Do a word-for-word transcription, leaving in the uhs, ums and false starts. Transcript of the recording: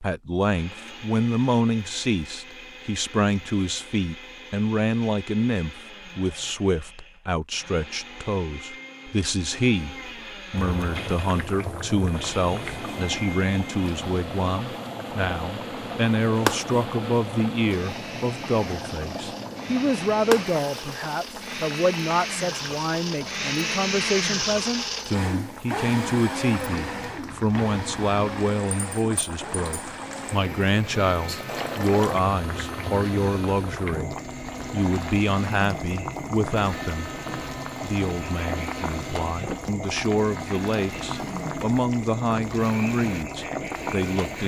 At length, when the moaning ceased, he sprang to his feet and ran like a nymph with swift, outstretched toes. "This is he," murmured the hunter to himself as he ran to his wigwam. Now, an arrow struck above the ear of Doubleface. He was rather dull, perhaps, but would not such wine make any conversation pleasant? Soon he came to a teepee, from whence loud wailing voices broke. "My grandchild, your eyes are your luxury. You would be unhappy without them," the old man replied. From the shore of the lakes, among the high-grown reeds, they looked